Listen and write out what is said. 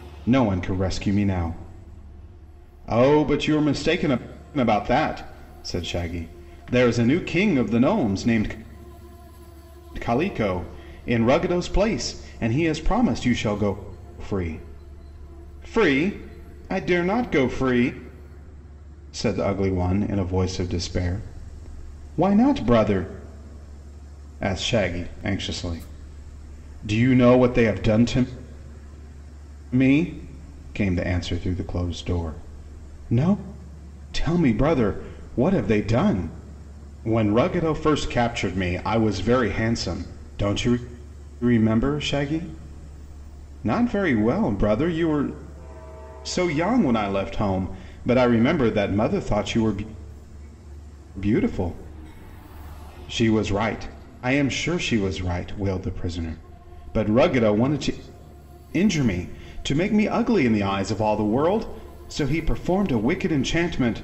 No one can rescue me now." "Oh, but you are mistaken about that," said Shaggy. "There is a new king of the gnomes named Kaliko in Ruggedo's place, and he has promised you shall go free." "Free? I dare not go free," said the ugly one in a voice of despair. "Why not, brother?" asked Shaggy anxiously. "Do you know what they have done to me?" came the answer through the closed door. "No? Tell me, brother, what have they done?" "When Ruggedo first captured me, I was very handsome. Don't you remember, Shaggy?" "Not very well, brother. You were so young when I left home, but I remember that Mother thought you were beautiful." "She was right. I am sure she was right," wailed the prisoner. "But Ruggedo wanted to injure me, to make me ugly in the eyes of all the world, so he performed a wicked enchantment